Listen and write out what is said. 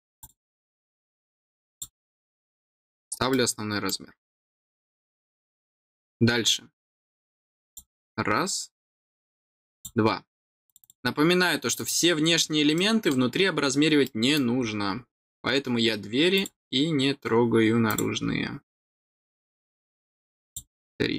Ставлю основной размер. Дальше. 1, 2. Напоминаю то, что все внешние элементы внутри образмеривать не нужно. Поэтому я двери и не трогаю наружные. 3.